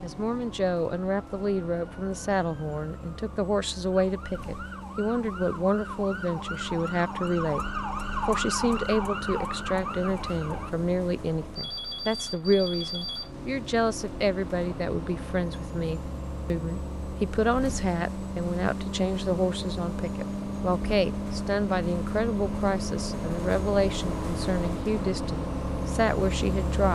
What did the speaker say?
As Mormon Joe unwrapped the lead rope from the saddle horn and took the horses away to picket, he wondered what wonderful adventure she would have to relate, for she seemed able to extract entertainment from nearly anything. That's the real reason. You're jealous of everybody that would be friends with me. He put on his hat and went out to change the horses on picket, while Kate, stunned by the incredible crisis and the revelation concerning Hugh Diston, sat where she had dropped.